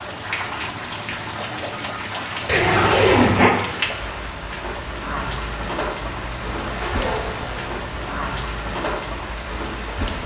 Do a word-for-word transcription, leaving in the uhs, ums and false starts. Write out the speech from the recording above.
(no speech)